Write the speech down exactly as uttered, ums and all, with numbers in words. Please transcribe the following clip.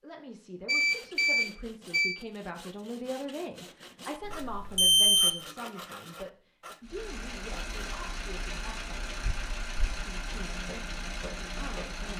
Let me see, there were six or seven princes who came about it only the other day. I sent them off on adventures of some kind, but D and D, yes, it has to be